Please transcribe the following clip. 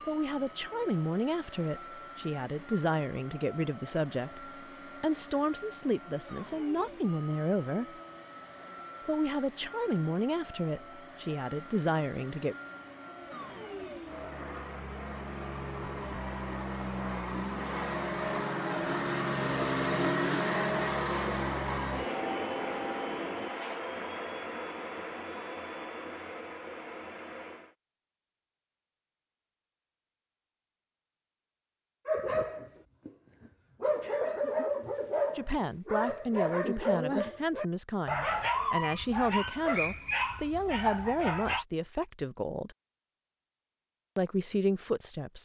But we have a charming morning after it," she added, desiring to get rid of the subject. "And storms and sleeplessness are nothing when they are over." "But we have a charming morning after it," she added, desiring to get Japan, black and yellow Japan of the handsomest kind, and as she held her candle, the yellow had very much the effect of gold. Like receding footsteps,